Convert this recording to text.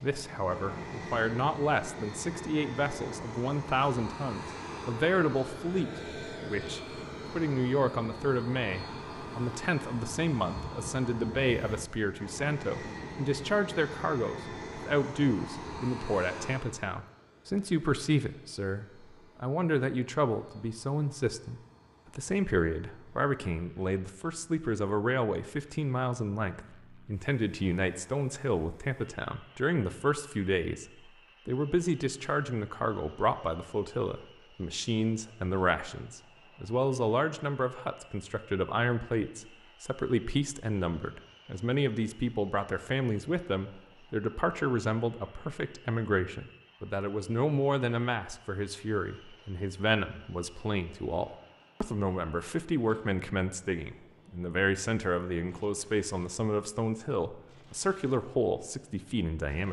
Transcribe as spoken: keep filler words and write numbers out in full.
This, however, required not less than sixty-eight vessels of one thousand tons, a veritable fleet, which, quitting New York on the third of May, on the tenth of the same month ascended the Bay of Espiritu Santo and discharged their cargoes, without dues, in the port at Tampa Town. Since you perceive it, sir, I wonder that you trouble to be so insistent. At the same period, Barbicane laid the first sleepers of a railway fifteen miles in length, intended to unite Stones Hill with Tampa Town. During the first few days, they were busy discharging the cargo brought by the flotilla, the machines and the rations, as well as a large number of huts constructed of iron plates, separately pieced and numbered. As many of these people brought their families with them, their departure resembled a perfect emigration, but that it was no more than a mask for his fury, and his venom was plain to all. On the fourth of November, fifty workmen commenced digging. In the very center of the enclosed space on the summit of Stones Hill, a circular hole sixty feet in diameter